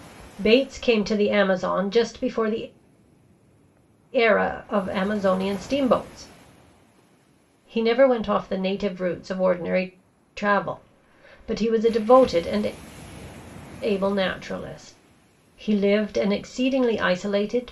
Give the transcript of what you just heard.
Bates came to the Amazon just before the era of Amazonian steamboats. He never went off the native routes of ordinary travel, but he was a devoted and able naturalist. He lived an exceedingly isolated,